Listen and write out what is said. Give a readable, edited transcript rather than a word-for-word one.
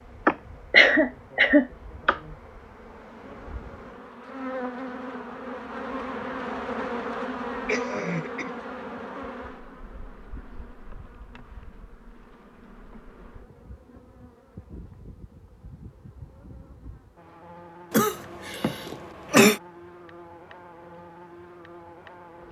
(no speech)